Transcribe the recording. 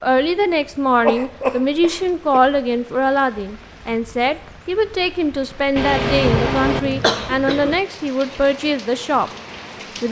Early the next morning, the magician called again for Aladdin and said he would take him to spend that day in the country and on the next he would purchase the shop.